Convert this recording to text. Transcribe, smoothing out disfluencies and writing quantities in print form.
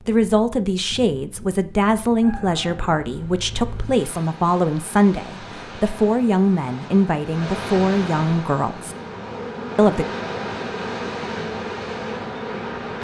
The result of these shades was a dazzling pleasure party which took place on the following Sunday, the 4 young men inviting the 4 young girls.